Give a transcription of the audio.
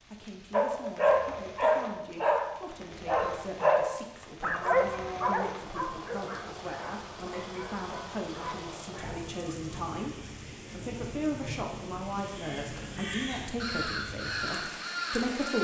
Occasionally, the smallest public technologies, often taking certain deceitful places, can look for people from elsewhere when they can be found at home at any suitably chosen time. And so, for fear of a shock from my wise nerves, I do not take her to the theatre to make a fool